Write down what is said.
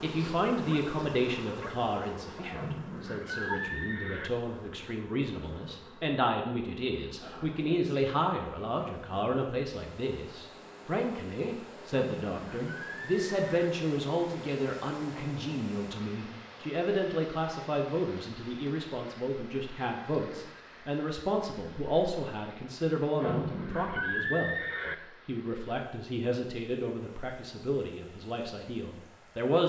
If you find the accommodation of the car insufficient, said Sir Richmond in a tone of extreme reasonableness, and I admit it is, we can easily hire a larger car in a place like this. Frankly, said the doctor, this adventure is altogether uncongenial to me. She evidently classified voters into the irresponsible who just had votes, and the responsible who also had a considerable amount of property as well. He would reflect as he hesitated over the practicability of his life's ideal. There was